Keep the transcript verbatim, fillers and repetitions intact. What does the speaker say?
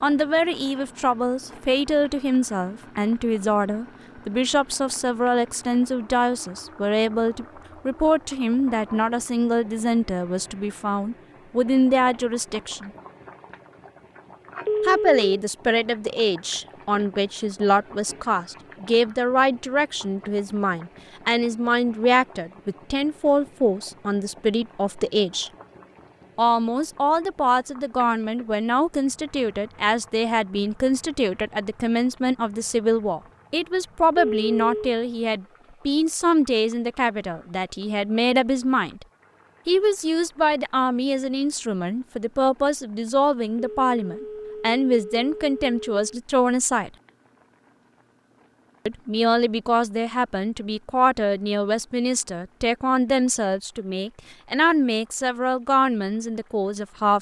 On the very eve of troubles fatal to himself and to his order, the bishops of several extensive dioceses were able to report to him that not a single dissenter was to be found within their jurisdiction. Happily, the spirit of the age on which his lot was cast gave the right direction to his mind, and his mind reacted with tenfold force on the spirit of the age. Almost all the parts of the government were now constituted as they had been constituted at the commencement of the Civil War. It was probably not till he had been some days in the capital that he had made up his mind. He was used by the army as an instrument for the purpose of dissolving the parliament, and was then contemptuously thrown aside, merely because they happened to be quartered near Westminster, take on themselves to make and unmake several governments in the course of half